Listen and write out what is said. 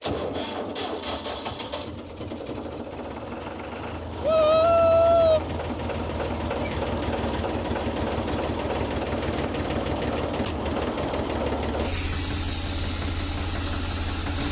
(no speech)